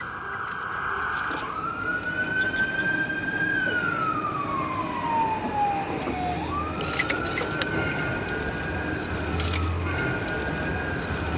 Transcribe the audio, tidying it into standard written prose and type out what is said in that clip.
(no speech)